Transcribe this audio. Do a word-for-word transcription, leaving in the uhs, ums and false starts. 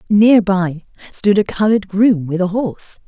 Nearby stood a coloured groom with a horse.